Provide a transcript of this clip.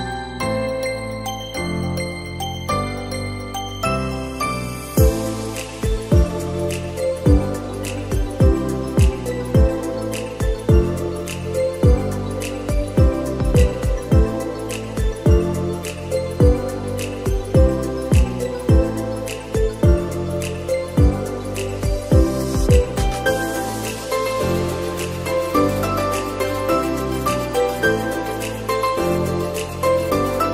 (no speech)